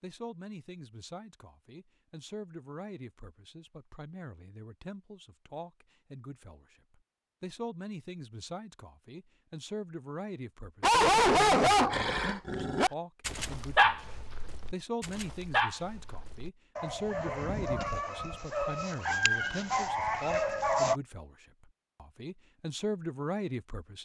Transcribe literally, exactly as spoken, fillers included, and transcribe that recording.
They sold many things besides coffee, and served a variety of purposes, but primarily they were temples of talk and good fellowship. They sold many things besides coffee, and served a variety of purposes, talk and good fellowship. They sold many things besides coffee, and served a variety of purposes, but primarily they were temples of talk and good fellowship. Coffee, and served a variety of purposes.